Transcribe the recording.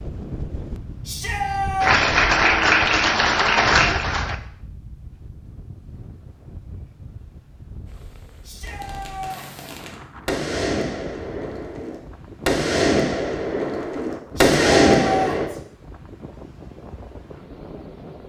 (no speech)